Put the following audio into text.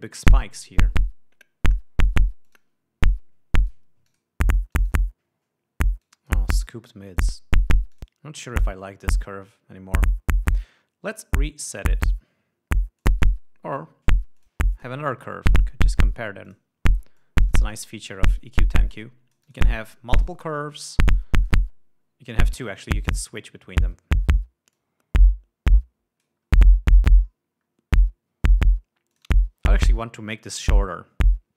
big spikes here. Oh, scooped mids. Not sure if I like this curve anymore. Let's reset it. Or have another curve and just compare them. That's a nice feature of EQ10Q. You can have multiple curves. You can have two, actually. You can switch between them. I actually want to make this shorter.